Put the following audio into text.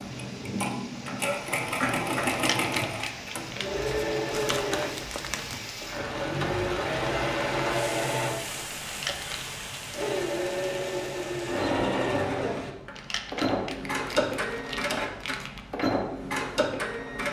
(no speech)